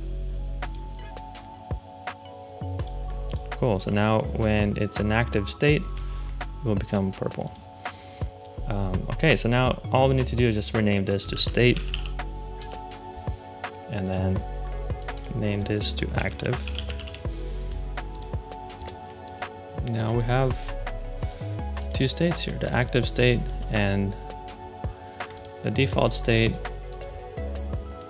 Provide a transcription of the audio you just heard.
Cool, so now when it's an active state, it will become purple. Okay, so now all we need to do is just rename this to state, and then name this to active. Now we have two states here, the active state and the default state